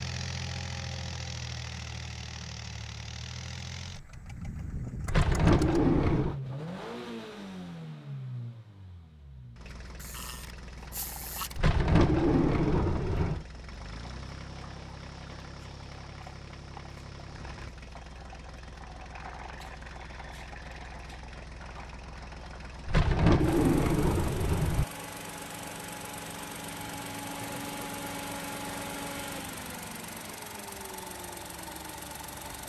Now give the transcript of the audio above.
(no speech)